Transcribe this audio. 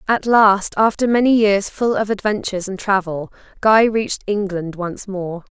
At last, after many years full of adventures and travel, Guy reached England once more.